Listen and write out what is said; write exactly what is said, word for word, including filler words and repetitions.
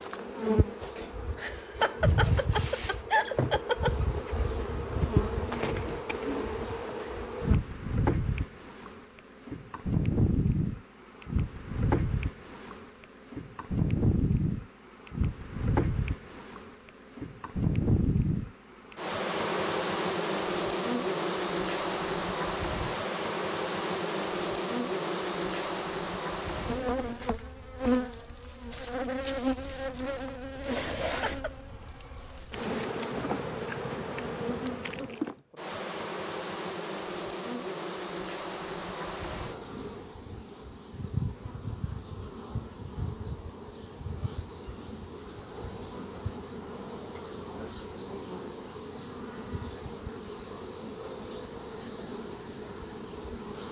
(no speech)